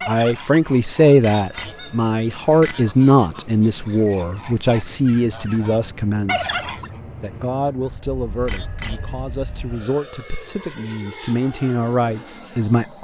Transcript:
I frankly say that my heart is not in this war, which I see is to be thus commenced, that God will still avert it and cause us to resort to pacific means to maintain our rights, is my